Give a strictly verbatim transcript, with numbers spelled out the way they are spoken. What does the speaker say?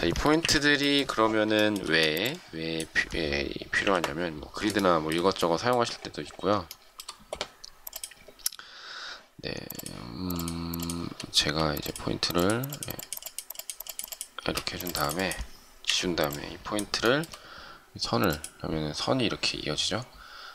이 포인트들이 그러면은 왜, 왜, 왜 필요하냐면, 뭐, 그리드나 뭐 이것저것 사용하실 때도 있고요. 네, 음, 제가 이제 포인트를 이렇게 해준 다음에, 지운 다음에 이 포인트를, 선을 하면은 선이 이렇게 이어지죠.